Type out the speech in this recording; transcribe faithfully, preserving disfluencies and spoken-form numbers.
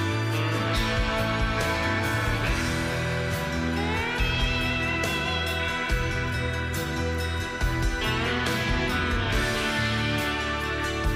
(no speech)